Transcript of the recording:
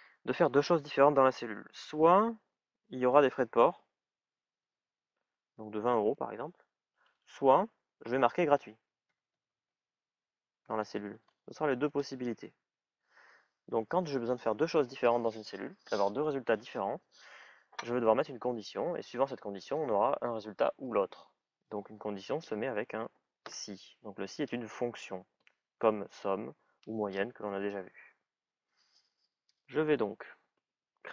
de faire deux choses différentes dans la cellule. Soit il y aura des frais de port, donc de 20 € par exemple, soit je vais marquer gratuit dans la cellule. Ce sera les deux possibilités. Donc quand j'ai besoin de faire deux choses différentes dans une cellule, d'avoir deux résultats différents, je vais devoir mettre une condition, et suivant cette condition, on aura un résultat ou l'autre. Donc une condition se met avec un si. Donc le si est une fonction, comme somme ou moyenne que l'on a déjà vu. Je vais donc